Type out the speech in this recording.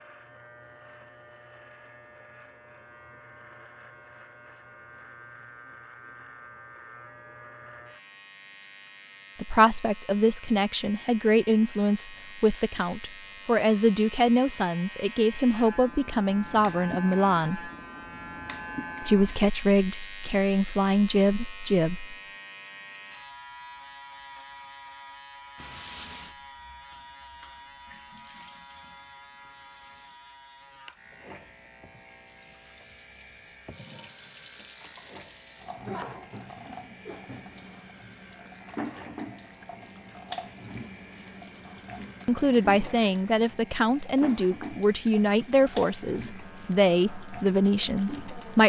The prospect of this connection had great influence with the Count, for as the Duke had no sons, it gave him hope of becoming sovereign of Milan. She was ketch-rigged, carrying flying jib. Concluded by saying that if the Count and the Duke were to unite their forces, they, the Venetians, might